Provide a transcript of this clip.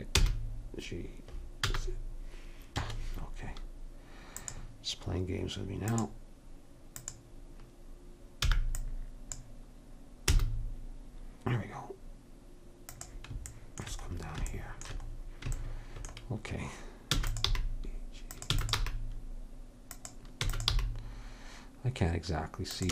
G is it. Okay. It's playing games with me now. There we go. Let's come down here. Okay. I can't exactly see